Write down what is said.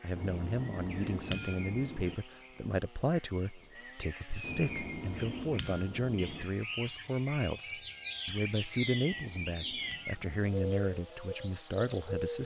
I have known him, on reading something in the newspaper that might apply to her, take up his stick and go forth on a journey of 3 or 4 miles, his way by sea to Naples and back, after hearing the narrative to which Miss Dartle had assisted.